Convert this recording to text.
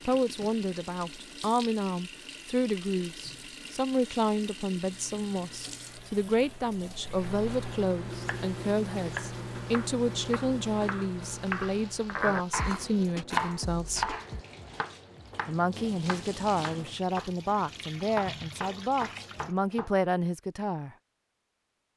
Poets wandered about, arm in arm, through the grooves. Some reclined upon beds of moss, to the great damage of velvet clothes and curled heads, into which little dried leaves and blades of grass insinuated themselves. The monkey and his guitar were shut up in the box, and there, inside the box, the monkey played on his guitar.